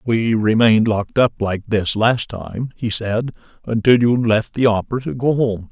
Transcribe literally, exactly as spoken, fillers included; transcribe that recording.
"We remained locked up like this last time," he said, "until you left the opera to go home.